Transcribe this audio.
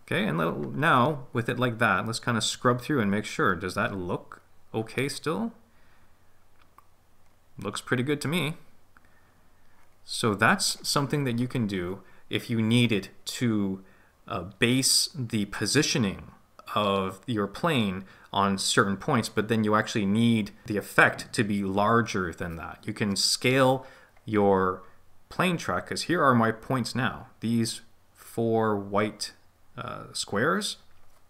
Okay, and now with it like that, let's kind of scrub through and make sure. Does that look okay still? Looks pretty good to me. So that's something that you can do if you needed to base the positioning of your plane on certain points, but then you actually need the effect to be larger than that. You can scale your plane track, because here are my points now. These 4 white squares,